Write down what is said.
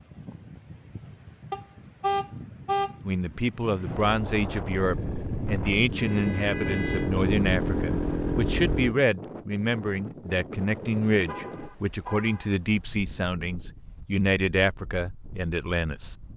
between the people of the Bronze Age of Europe and the ancient inhabitants of northern Africa, which should be read remembering that connecting ridge, which according to the deep-sea soundings united Africa and Atlantis.